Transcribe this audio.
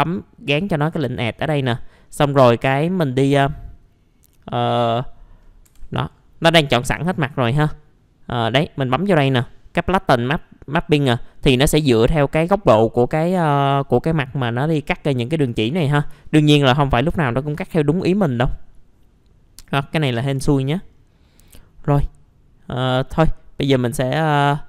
bấm gán cho nó cái lệnh add ở đây nè. Xong rồi cái mình đi đó, nó đang chọn sẵn hết mặt rồi ha. Đấy, mình bấm vô đây nè, cái pattern mapping thì nó sẽ dựa theo cái góc độ của cái mặt mà nó đi cắt ra những cái đường chỉ này ha. Đương nhiên là không phải lúc nào nó cũng cắt theo đúng ý mình đâu. Cái này là hên xui nhé. Rồi, thôi bây giờ mình sẽ